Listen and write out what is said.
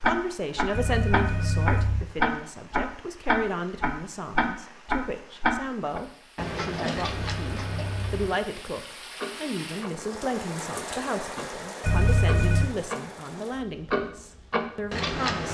Conversation of a sentimental sort, befitting the subject, was carried on between the songs, to which Sambo, after he had brought the tea, the delighted cook, and even Mrs. Blenkinsop, the housekeeper, condescended to listen on the landing-place.